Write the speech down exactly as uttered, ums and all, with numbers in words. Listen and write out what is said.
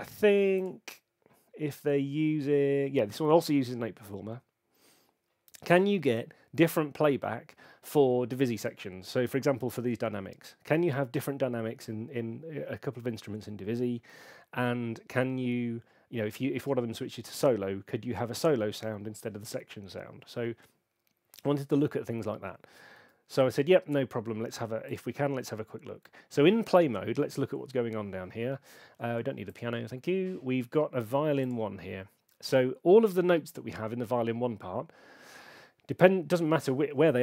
I think if they're using... Yeah, this one also uses Note Performer. Can you get different playback for Divisi sections? So, for example, for these dynamics, can you have different dynamics in, in a couple of instruments in Divisi? And can you, you know, if you if one of them switches to solo, could you have a solo sound instead of the section sound? So, I wanted to look at things like that. So I said, yep, no problem. Let's have a, if we can, let's have a quick look. So in play mode, let's look at what's going on down here. Uh, we don't need the piano, thank you. We've got a violin one here. So all of the notes that we have in the violin one part, depend doesn't matter wh where they